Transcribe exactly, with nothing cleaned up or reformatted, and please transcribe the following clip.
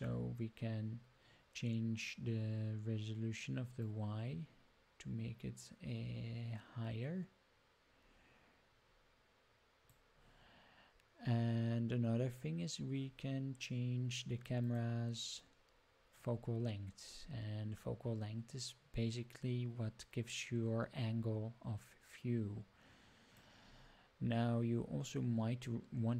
So we can change the resolution of the Y to make it uh, higher. And another thing is we can change the camera's focal length, and focal length is basically what gives your angle of view. Now you also might want